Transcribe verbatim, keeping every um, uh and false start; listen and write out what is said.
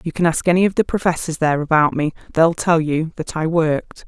You can ask any of the professors there about me. They'll tell you that I worked